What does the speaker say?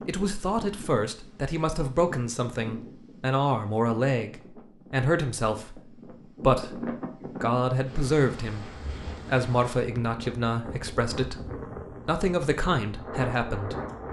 It was thought at first that he must have broken something, an arm or a leg, and hurt himself, but God had preserved him, as Marfa Ignatyevna expressed it. Nothing of the kind had happened.